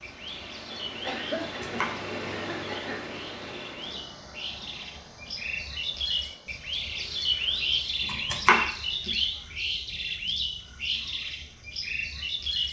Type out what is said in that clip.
(no speech)